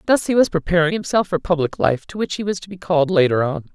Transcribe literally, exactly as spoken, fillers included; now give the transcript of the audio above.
Thus he was preparing himself for public life, to which he was to be called later on.